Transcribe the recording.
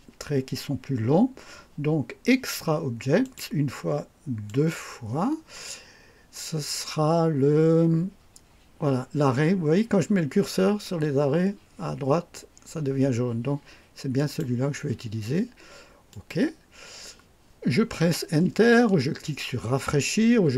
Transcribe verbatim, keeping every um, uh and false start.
traits qui sont plus longs. Donc extra object, une fois, deux fois, ce sera le voilà l'arrêt. Vous voyez, quand je mets le curseur sur les arrêts à droite, ça devient jaune. Donc c'est bien celui-là que je vais utiliser. OK. Je presse Enter, je clique sur rafraîchir.